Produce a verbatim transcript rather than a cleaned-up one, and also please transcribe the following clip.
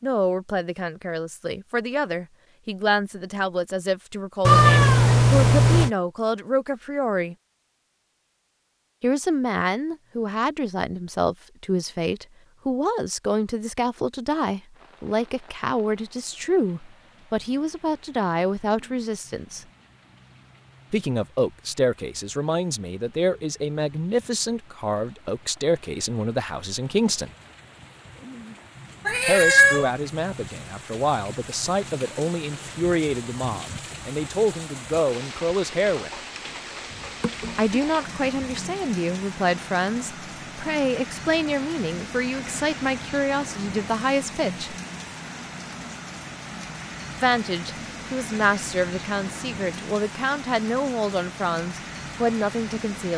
No, replied the Count carelessly. For the other. He glanced at the tablets as if to recall a name. For Peppino, called Roccapriori. Here was a man who had resigned himself to his fate, who was going to the scaffold to die. Like a coward, it is true, but he was about to die without resistance. Speaking of oak staircases reminds me that there is a magnificent carved oak staircase in one of the houses in Kingston. Harris threw out his map again after a while, but the sight of it only infuriated the mob, and they told him to go and curl his hair with it. I do not quite understand you, replied Franz. Pray, explain your meaning, for you excite my curiosity to the highest pitch. Vantage, who was master of the Count's secret, while the Count had no hold on Franz, who had nothing to conceal.